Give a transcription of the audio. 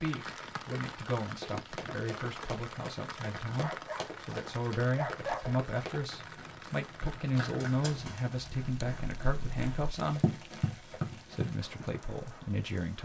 ready to go and stop the very first public house outside town, so that Sowerberry, if they come up after us, might poke in his old nose and have us taken back in a cart with handcuffs on," said Mr. Claypole in a jeering tone.